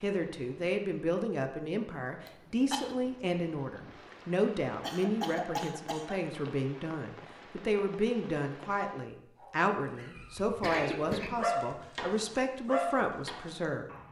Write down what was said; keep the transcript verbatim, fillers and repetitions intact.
Hitherto, they had been building up an empire decently and in order. No doubt, many reprehensible things were being done, but they were being done quietly. Outwardly, so far as was possible, a respectable front was preserved.